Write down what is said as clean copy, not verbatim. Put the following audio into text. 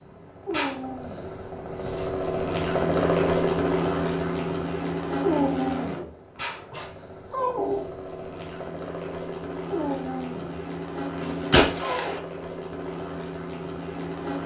(no speech)